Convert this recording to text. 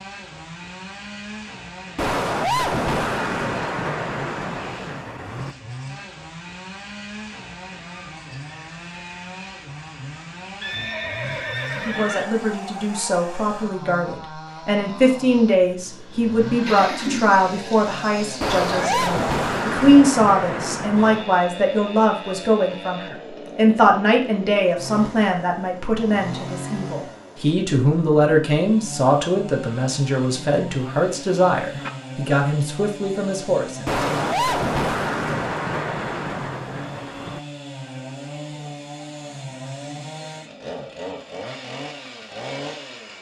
He was at liberty to do so properly guarded, and in 15 days he would be brought to trial before the highest judges. The queen saw this, and likewise that your love was going from her, and thought night and day of some plan that might put an end to this evil. He to whom the letter came saw to it that the messenger was fed to heart's desire. He got him swiftly from his horse.